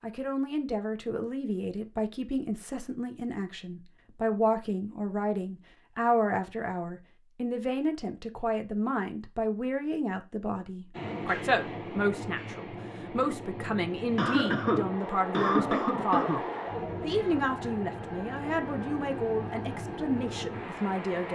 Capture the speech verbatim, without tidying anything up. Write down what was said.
I could only endeavor to alleviate it by keeping incessantly in action, by walking or riding, hour after hour, in the vain attempt to quiet the mind by wearying out the body. Quite so. Most natural. Most becoming, indeed, on the part of your respected father. The evening after you left me, I had what you may call an explanation with my dear